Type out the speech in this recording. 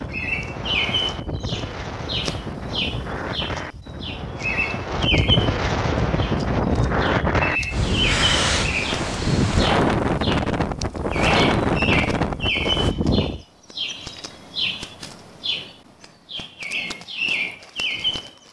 (no speech)